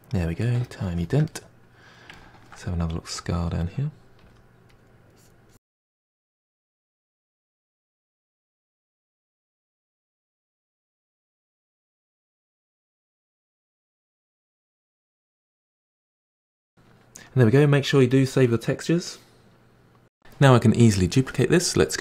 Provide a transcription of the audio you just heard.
There we go, tiny dent. Let's have another little scar down here. And there we go, make sure you do save your textures. Now I can easily duplicate this. Let's